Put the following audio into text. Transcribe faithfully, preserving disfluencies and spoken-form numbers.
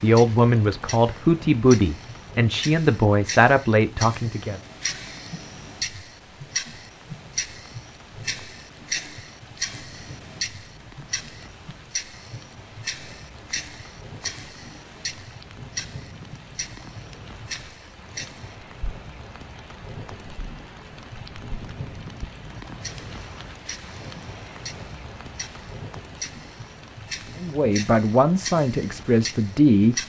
The old woman was called Huti-Budi, and she and the boy sat up late talking together. Way but one sign to express the D